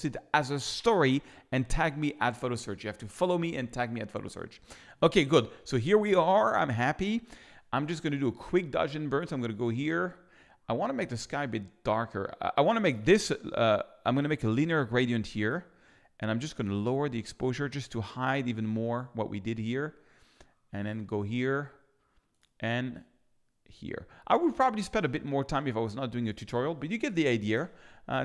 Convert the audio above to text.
it as a story and tag me at PhotoSearch. You have to follow me and tag me at PhotoSearch. Okay, good. So here we are. I'm happy. I'm just going to do a quick dodge and burn. So I'm going to go here. I want to make the sky a bit darker. I want to make this, I'm going to make a linear gradient here. And I'm just going to lower the exposure just to hide even more what we did here. And then go here and here. I would probably spend a bit more time if I was not doing a tutorial, but you get the idea.